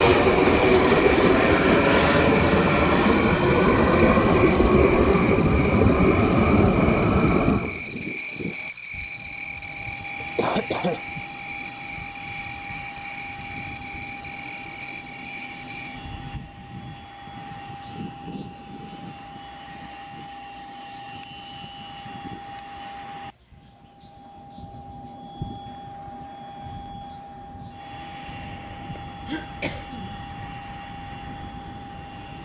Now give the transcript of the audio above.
(no speech)